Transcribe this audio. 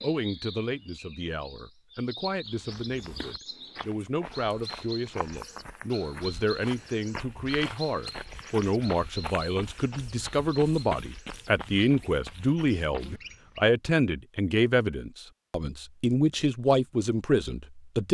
Owing to the lateness of the hour and the quietness of the neighborhood, there was no crowd of curious onlookers, nor was there anything to create horror, for no marks of violence could be discovered on the body. At the inquest duly held, I attended and gave evidence in which his wife was imprisoned